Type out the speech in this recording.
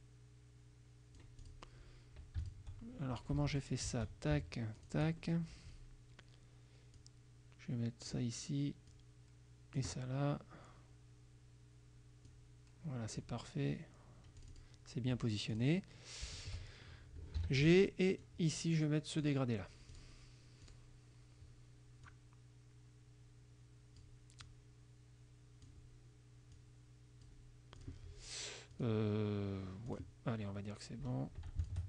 Alors comment j'ai fait ça? Tac, tac. Je vais mettre ça ici et ça là. Voilà, c'est parfait. C'est bien positionné. Et ici je vais mettre ce dégradé là. Ouais, allez, on va dire que c'est bon.